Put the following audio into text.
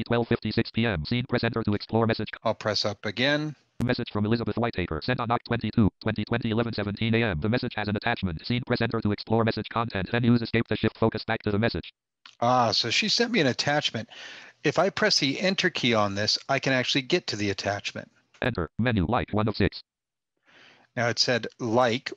12:56 p.m. Scene press enter to explore message. I'll press up again. Message from Elizabeth Whiteacre sent on Oct 22, 2020, 11:17 a.m. The message has an attachment. Scene press enter to explore message content. Then use escape to shift focus back to the message. So she sent me an attachment. If I press the enter key on this, I can actually get to the attachment. Enter. Menu. Like 1 of 6. Now it said like